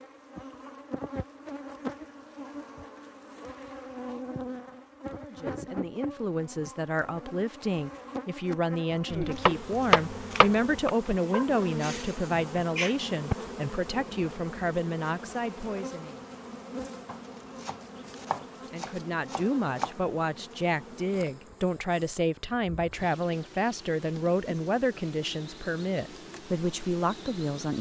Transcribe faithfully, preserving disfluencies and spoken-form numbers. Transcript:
And the influences that are uplifting. If you run the engine to keep warm, remember to open a window enough to provide ventilation and protect you from carbon monoxide poisoning. And could not do much but watch Jack dig. Don't try to save time by traveling faster than road and weather conditions permit. With which we locked the wheels on